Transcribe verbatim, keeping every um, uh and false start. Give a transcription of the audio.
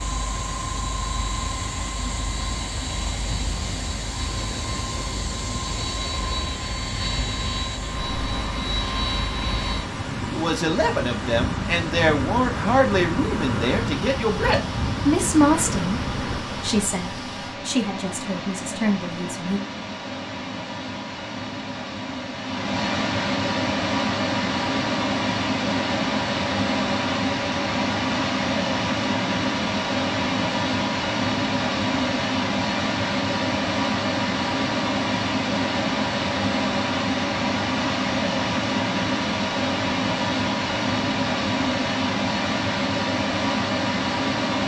Was eleven of them, and there weren't hardly room in there to get your breath. Miss Marston, she said. She had just heard Missus Turnbull use me.